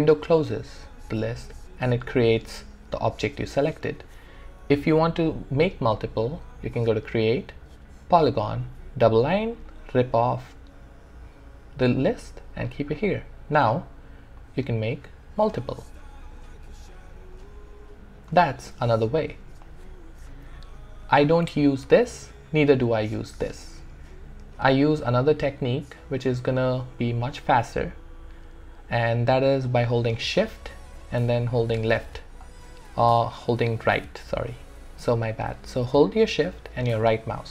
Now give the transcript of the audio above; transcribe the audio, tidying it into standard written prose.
window closes the list and it creates the object you selected. If you want to make multiple, you can go to Create, Polygon, Double Line, rip off the list and keep it here. Now you can make multiple. That's another way. I don't use this, neither do I use this. I use another technique which is gonna be much faster, and that is by holding Shift and then holding holding right, sorry. So my bad. So hold your Shift and your right mouse.